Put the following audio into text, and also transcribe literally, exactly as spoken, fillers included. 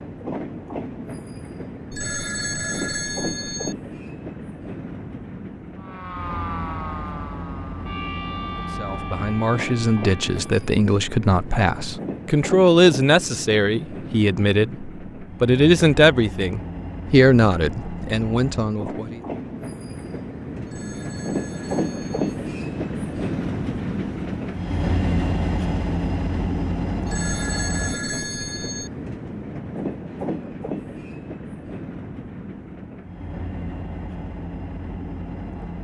Itself behind marshes and ditches that the English could not pass. Control is necessary, he admitted, but it isn't everything. Pierre nodded and went on with what he...